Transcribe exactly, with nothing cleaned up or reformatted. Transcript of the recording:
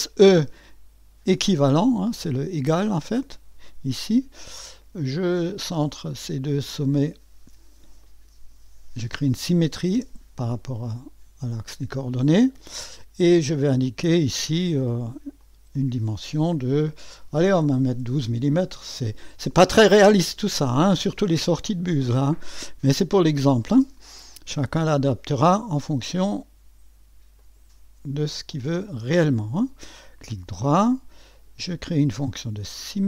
E équivalent, hein, c'est le égal en fait, ici. Je centre ces deux sommets, je crée une symétrie par rapport à, à l'axe des coordonnées, et je vais indiquer ici euh, une dimension de, allez, on va mettre douze millimètres, c'est pas très réaliste tout ça, hein, surtout les sorties de buse, hein, mais c'est pour l'exemple, hein. Chacun l'adaptera en fonction de ce qu'il veut réellement, hein. Clic droit, je crée une fonction de symétrie.